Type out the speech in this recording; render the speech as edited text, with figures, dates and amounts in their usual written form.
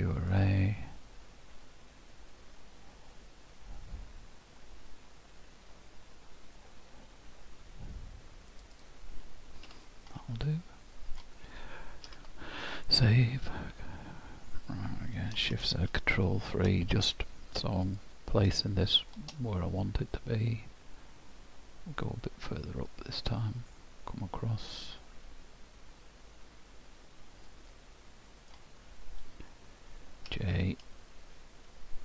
array. That'll do. Save. Again, Shift Z, Control 3, just so I'm placing this where I want it to be. We'll go a bit further up this time. Come across. J.